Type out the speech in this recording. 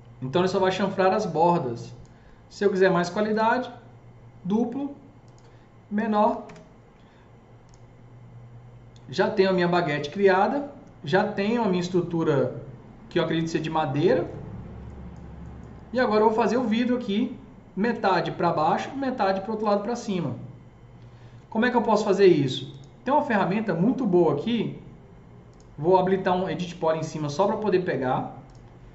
Então ele só vai chanfrar as bordas. Se eu quiser mais qualidade, duplo, menor. Já tenho a minha baguete criada, já tenho a minha estrutura que eu acredito ser de madeira. E agora eu vou fazer o vidro aqui, metade para baixo, metade para o outro lado para cima. Como é que eu posso fazer isso? Tem uma ferramenta muito boa aqui, vou habilitar um Edit Poly em cima só para poder pegar.